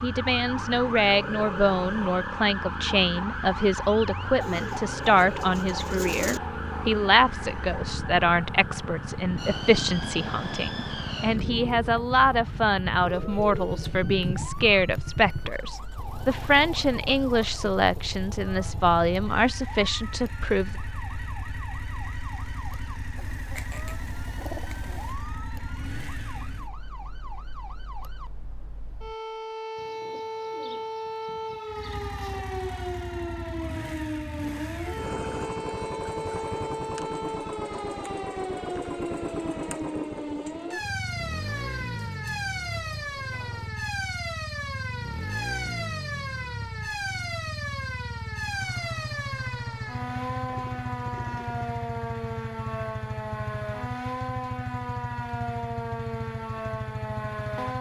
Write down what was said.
He demands no rag nor bone nor clank of chain of his old equipment to start on his career. He laughs at ghosts that aren't experts in efficiency hunting. And he has a lot of fun out of mortals for being scared of specters. The French and English selections in this volume are sufficient to prove